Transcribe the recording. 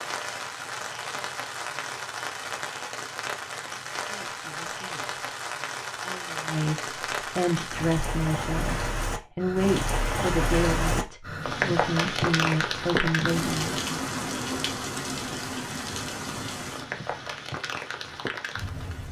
And dress myself and wait for the daylight looking in my open window.